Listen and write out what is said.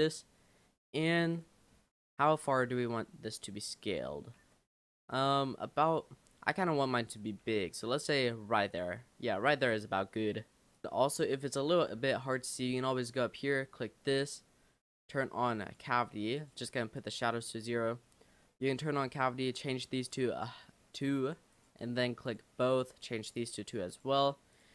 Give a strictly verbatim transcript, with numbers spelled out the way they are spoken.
this, and how far do we want this to be scaled? Um, about, I kind of want mine to be big, so let's say right there. Yeah, right there is about good. Also, if it's a little a bit hard to see, you can always go up here, click this, turn on a cavity, just gonna put the shadows to zero. You can turn on cavity, change these to uh, two, and then click both, change these to two as well.